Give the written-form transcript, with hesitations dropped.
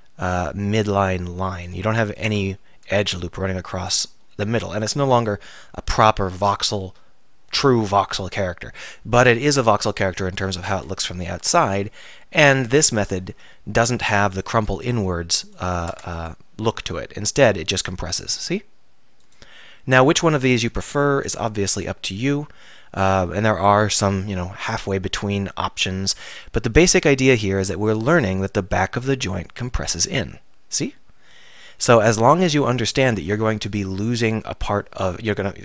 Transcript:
midline line. You don't have any edge loop running across the middle, and it's no longer a proper voxel, true voxel character. But it is a voxel character in terms of how it looks from the outside, and this method doesn't have the crumple inwards look to it. Instead, it just compresses. See? Now, which one of these you prefer is obviously up to you, and there are some, halfway between options, but the basic idea here is that we're learning that the back of the joint compresses in. See? So as long as you understand that you're going to be losing a part of,